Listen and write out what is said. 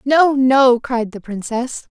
No, no, cried the princess.